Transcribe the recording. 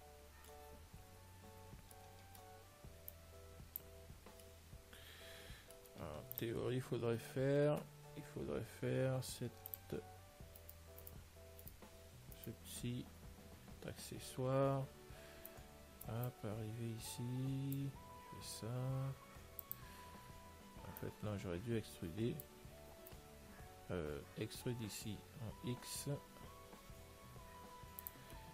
Alors, en théorie, il faudrait faire ce petit accessoire. Hop, arriver ici, je fais ça. En fait, non, j'aurais dû extruder. Extrude ici en X.